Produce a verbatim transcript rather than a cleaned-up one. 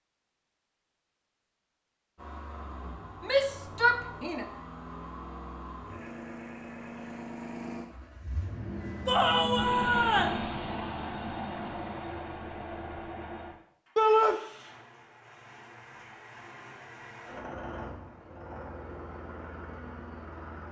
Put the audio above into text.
Mister Peanut! Forward! Philip!